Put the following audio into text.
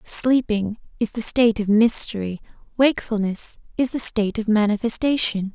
Sleeping is the state of mystery. Wakefulness is the state of manifestation.